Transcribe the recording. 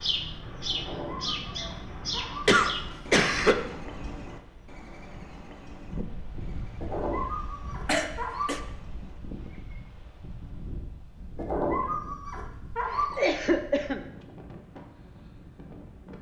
(no speech)